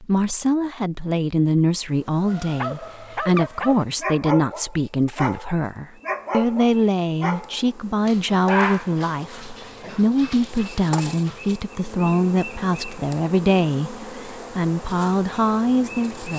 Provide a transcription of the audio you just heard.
Marcella had played in the nursery all day, and of course they did not speak in front of her. There they lay, cheek by jowl with life, no deeper down than feet of the throng that passed there every day, and piled high as their throats.